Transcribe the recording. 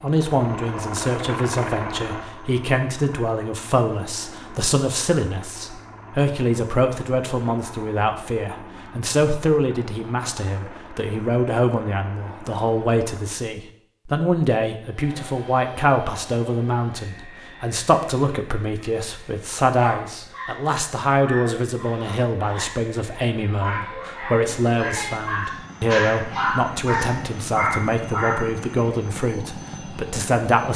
On his wanderings in search of his adventure, he came to the dwelling of Pholus, the son of Silenus. Hercules approached the dreadful monster without fear, and so thoroughly did he master him that he rode home on the animal the whole way to the sea. Then one day a beautiful white cow passed over the mountain, and stopped to look at Prometheus with sad eyes. At last the hideout was visible on a hill by the springs of Amymone, where its lair was found. The hero, not to attempt himself to make the robbery of the golden fruit, but to send Atlas